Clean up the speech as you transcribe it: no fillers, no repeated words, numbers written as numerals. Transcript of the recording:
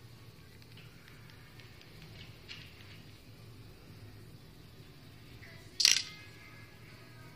(no speech)